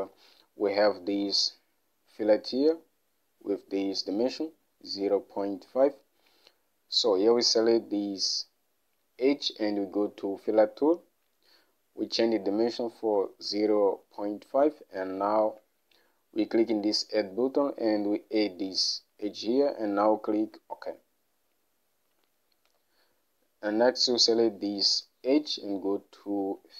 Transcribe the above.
we have this fillet here with this dimension 0.5. So here we select this edge and we go to fillet tool. We change the dimension for 0.5, and now we click in this add button and we add this edge here, and now click OK. And next we select this edge and go to